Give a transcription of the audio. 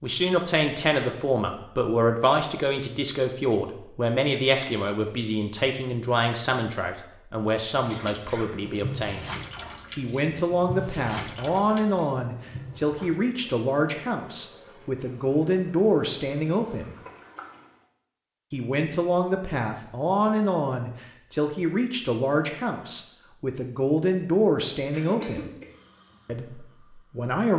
We soon obtained 10 of the former, but were advised to go into Disco Fjord, where many of the Eskimo were busy in taking and drying salmon trout, and where some would most probably be obtained. He went along the path, on and on, till he reached a large house, with a golden door standing open. He went along the path, on and on, till he reached a large house, with a golden door standing open. When I